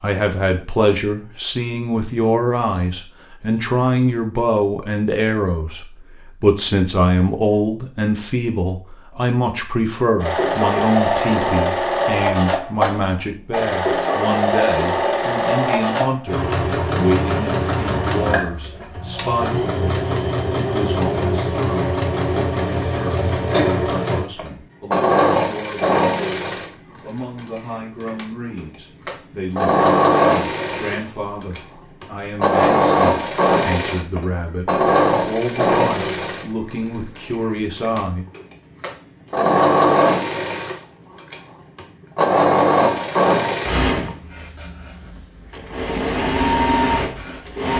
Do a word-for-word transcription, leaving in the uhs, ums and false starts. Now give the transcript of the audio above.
I have had pleasure seeing with your eyes and trying your bow and arrows. But since I am old and feeble, I much prefer my own teepee and my magic bag. One day, an Indian hunter, wading in the deep waters, spied me. It was almost time. Among the high-grown reeds, they looked at me. Grandfather, I am Nancy, answered the rabbit, all the while looking with curious eye.